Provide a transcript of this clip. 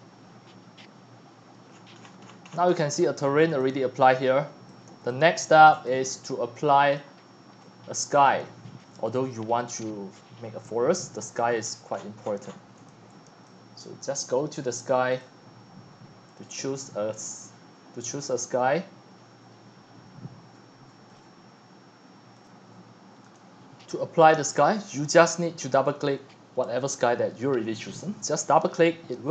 Now you can see a terrain already applied here. The next step is to apply a sky. Although you want to make a forest, the sky is quite important. So just go to the sky to choose a sky. To apply the sky, you just need to double click whatever sky that you already chosen. Just double click, it will